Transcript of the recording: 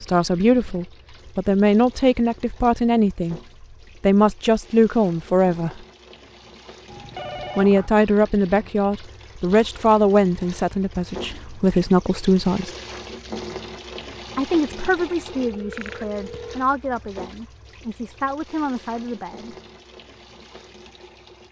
Stars are beautiful, but they may not take an active part in anything. They must just look on forever. When he had tied her up in the backyard, the wretched father went and sat in the passage, with his knuckles to his eyes. "I think it's perfectly sweet of you," she declared, "and I'll get up again." And she sat with him on the side of the bed.